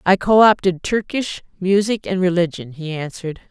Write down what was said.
I co-opted Turkish music and religion, he answered.